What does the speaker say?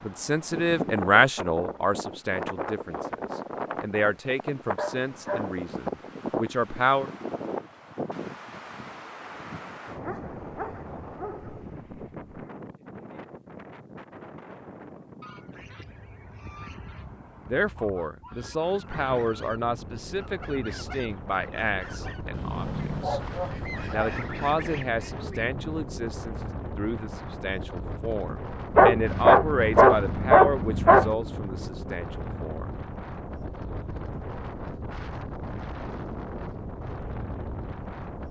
but sensitive and rational are substantial differences, and they are taken from sense and reason, which are powers Therefore, the soul's powers are not specifically distinct by acts and objects. Now, the composite has substantial existence through the substantial form, and it operates by the power which results from the substantial form.